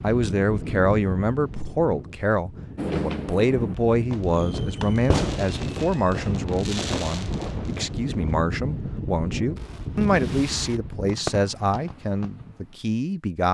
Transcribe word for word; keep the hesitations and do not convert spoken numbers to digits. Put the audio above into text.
I was there with Carol. You remember? Poor old Carol. What blade of a boy he was, as romantic as four Marshams rolled into one. Excuse me, Marsham, won't you? You might at least see the place, says I. Can the key be got?